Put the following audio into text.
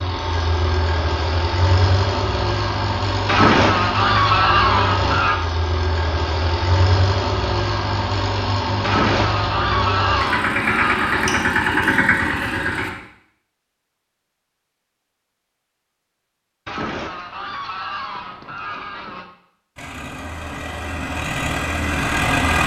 (no speech)